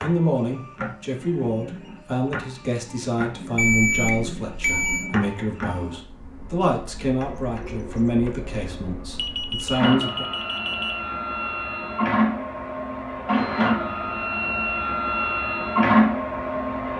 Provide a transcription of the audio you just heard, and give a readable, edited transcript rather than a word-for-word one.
In the morning, Geoffrey Ward found that his guest desired to find one Giles Fletcher, a maker of bows. The lights came out brightly from many of the casements, with sounds of...